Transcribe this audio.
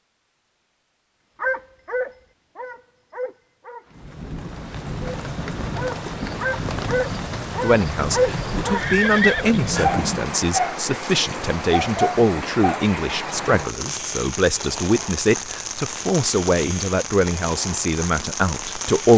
Dwelling house would have been under any circumstances sufficient temptation to all true English stragglers, so blessed as to witness it, to force a way into that dwelling house and see the matter out. To all